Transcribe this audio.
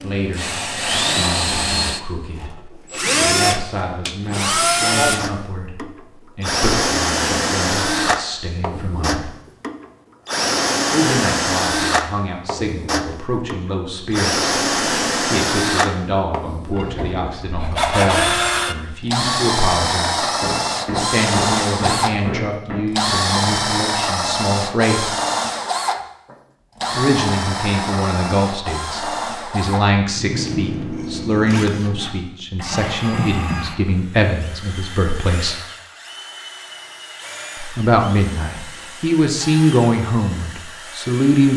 later. Crooked. The left side of his mouth sliding upward and staying for mine. Over that closet hung out signals of approaching low spirits. He had put his own dog on board to the Occidental Hotel and refused to apologize. Standing near the hand truck used in manipulation of small freight. Originally he came from one of the Gulf states. His lank 6 feet, slurring rhythm of speech and sectional idioms giving evidence of his birthplace. About midnight, he was seen going homeward, saluting